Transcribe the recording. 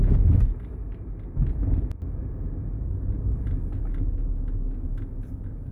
(no speech)